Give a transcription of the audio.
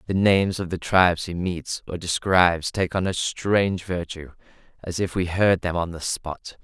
The names of the tribes he meets or describes take on a strange virtue, as if we heard them on the spot.